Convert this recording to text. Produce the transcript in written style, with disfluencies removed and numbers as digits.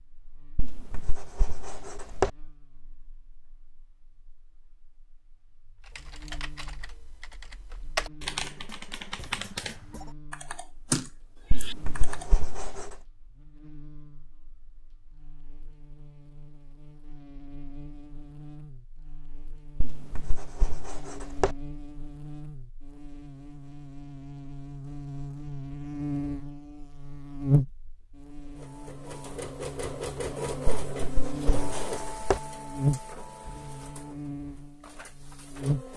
(no speech)